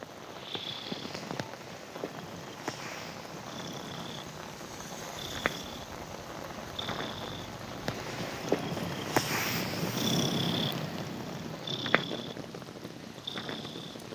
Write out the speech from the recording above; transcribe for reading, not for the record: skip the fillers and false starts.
(no speech)